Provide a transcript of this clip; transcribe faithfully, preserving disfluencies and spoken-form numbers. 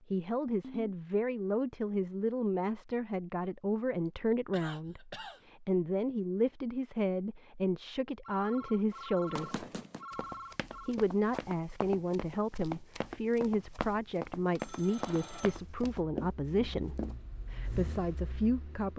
He held his head very low till his little master had got it over and turned it round, and then he lifted his head and shook it on to his shoulders. He would not ask any one to help him, fearing his project might meet with disapproval and opposition. Besides a few copper